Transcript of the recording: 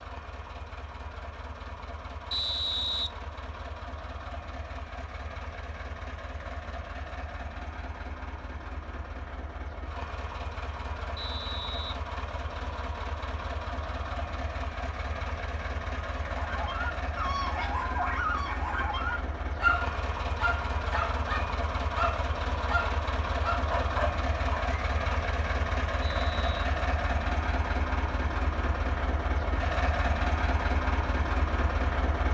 (no speech)